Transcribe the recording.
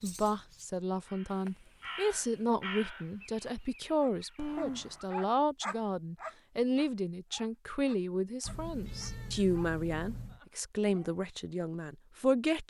"Bah," said La Fontaine, "is it not written that Epicurus purchased a large garden and lived in it tranquilly with his friends?" "You, Marianne," exclaimed the wretched young man, "forget